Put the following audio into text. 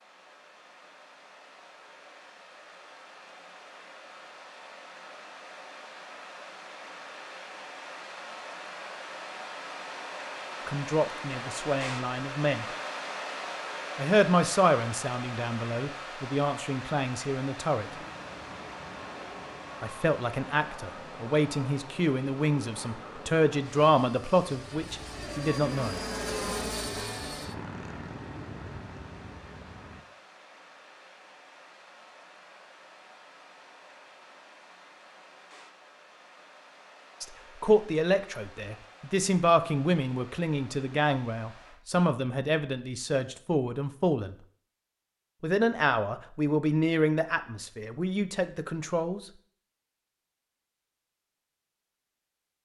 and dropped near the swaying line of men. I heard my siren sounding down below, with the answering clangs here in the turret. I felt like an actor, awaiting his cue in the wings of some turgid drama, the plot of which he did not know. Caught the electrode there. Disembarking women were clinging to the gangway. Some of them had evidently surged forward and fallen. Within an hour, we will be nearing the atmosphere. Will you take the controls?